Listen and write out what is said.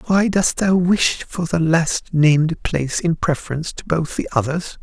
Why dost thou wish for the last-named place in preference to both the others?